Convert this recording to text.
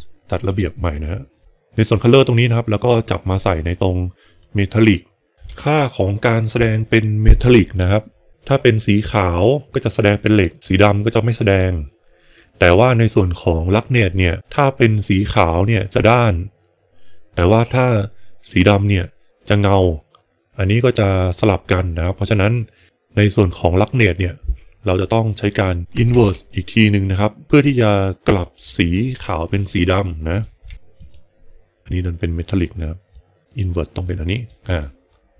จัดระเบียบใหม่นะฮะในส่วนคัลเลอร์ตรงนี้นะครับแล้วก็จับมาใส่ในตรงเมทัลลิกค่าของการแสดงเป็นเมทัลลิกนะครับถ้าเป็นสีขาวก็จะแสดงเป็นเหล็กสีดำก็จะไม่แสดงแต่ว่าในส่วนของลักเนตเนี่ยถ้าเป็นสีขาวเนี่ยจะด้านแต่ว่าถ้าสีดำเนี่ยจะเงาอันนี้ก็จะสลับกันนะครับเพราะฉะนั้นในส่วนของลักเนตเนี่ยเราจะต้องใช้การ invert อีกทีหนึ่งนะครับเพื่อที่จะกลับสีขาวเป็นสีดำนะอันนี้มันเป็นเมทัลลิกนะครับ invert ต้องเป็นอันนี้